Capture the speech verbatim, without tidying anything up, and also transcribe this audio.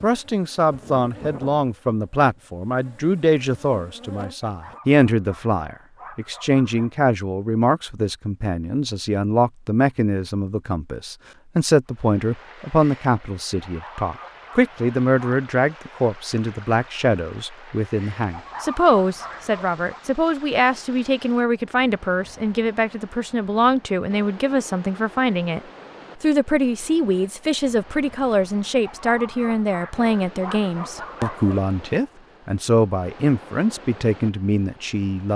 Thrusting Sabthon headlong from the platform, I drew Dejah Thoris to my side. He entered the flyer, exchanging casual remarks with his companions as he unlocked the mechanism of the compass and set the pointer upon the capital city of Tar. Quickly, the murderer dragged the corpse into the black shadows within the hangar. Suppose, said Robert, suppose we asked to be taken where we could find a purse and give it back to the person it belonged to, and they would give us something for finding it. Through the pretty seaweeds, fishes of pretty colors and shapes darted here and there, playing at their games. Kulan Tith, and so by inference be taken to mean that she loved